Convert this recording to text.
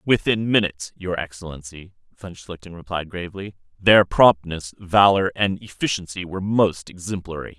"Within minutes, Your Excellency," von Schlichten replied gravely. "Their promptness, valor, and efficiency were most exemplary."